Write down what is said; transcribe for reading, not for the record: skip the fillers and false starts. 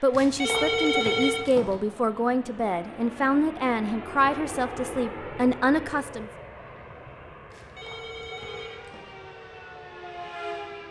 But when she slipped into the east gable before going to bed and found that Anne had cried herself to sleep, an unaccustomed